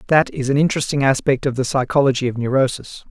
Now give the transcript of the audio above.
That is an interesting aspect of the psychology of neurosis.